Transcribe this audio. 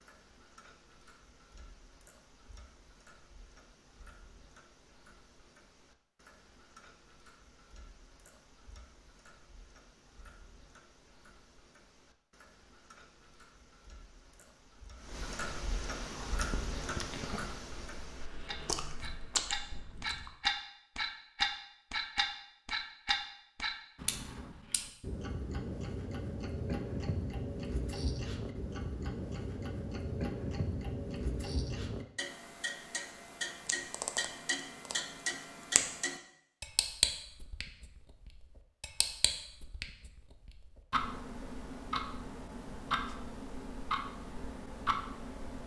(no speech)